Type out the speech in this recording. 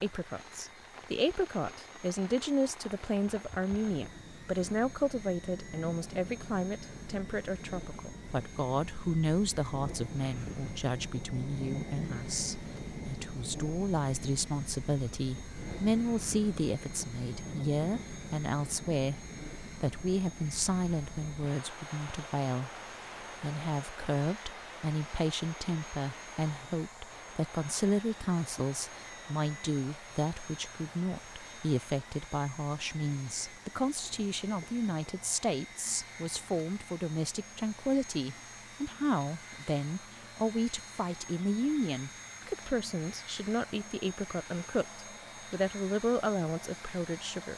Apricots. The apricot is indigenous to the plains of Armenia, but is now cultivated in almost every climate, temperate or tropical. But God, who knows the hearts of men, will judge between you and us, at whose door lies the responsibility. Men will see the efforts made, here and elsewhere, that we have been silent when words would not avail, and have curbed an impatient temper, and hoped that conciliatory counsels might do that which could not be effected by harsh means. The Constitution of the United States was formed for domestic tranquility, and how, then, are we to fight in the Union? Good persons should not eat the apricot uncooked, without a liberal allowance of powdered sugar.